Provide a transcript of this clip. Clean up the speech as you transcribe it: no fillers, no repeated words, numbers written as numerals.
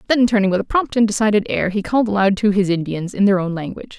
Then, turning with a prompt and decided air, he called aloud to his Indians in their own language.